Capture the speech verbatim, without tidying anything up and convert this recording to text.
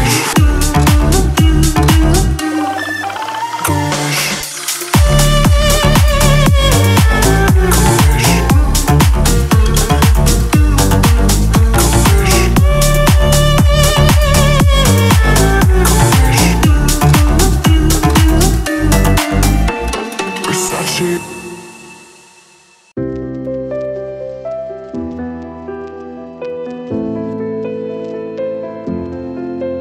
(no speech)